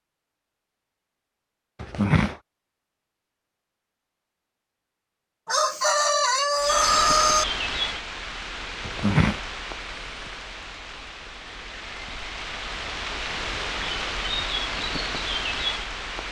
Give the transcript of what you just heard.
(no speech)